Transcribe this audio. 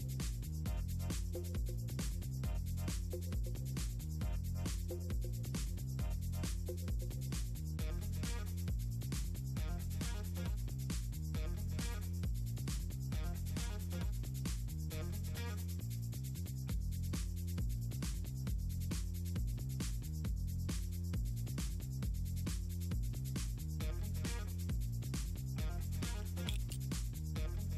(no speech)